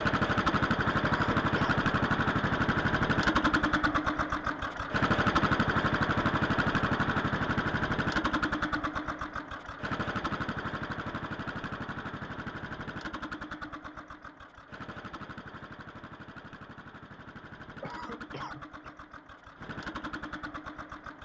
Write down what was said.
(no speech)